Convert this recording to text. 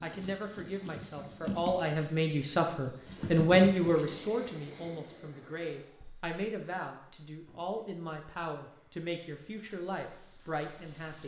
I can never forgive myself for all I have made you suffer, and when you were restored to me almost from the grave, I made a vow to do all in my power to make your future life bright and happy.